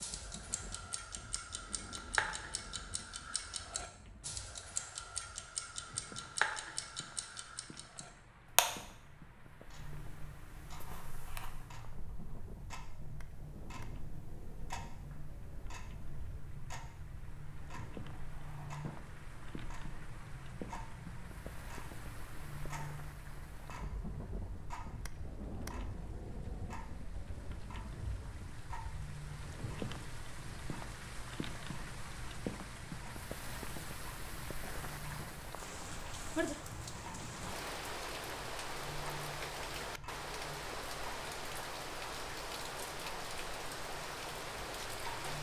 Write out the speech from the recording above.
(no speech)